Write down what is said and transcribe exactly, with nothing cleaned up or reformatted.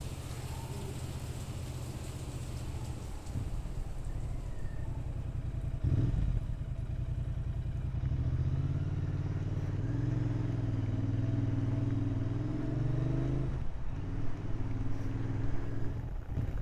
(no speech)